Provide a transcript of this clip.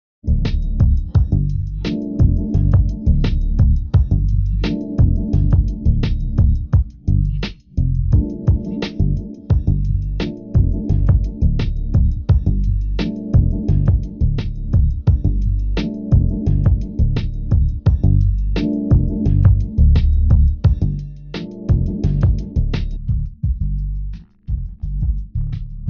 (no speech)